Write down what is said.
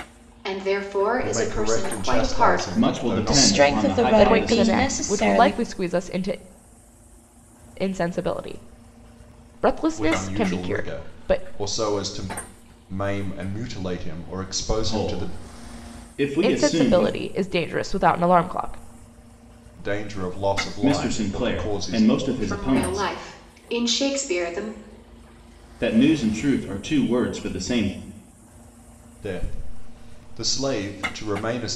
And therefore is a person quite apart. Much will depend the strength of the rhetoric being necessary, which will likely squeeze us into insensibility. Breathlessness can be cured, or so as to maim and mutilate him or expose him to the... Insensibility is dangerous without an alarm clock. Danger of loss of life. Mr. Sinclair and most of his opponents. Real life. In Shakespeare, that news and truth are two words for the same. Death. The slave, to remain a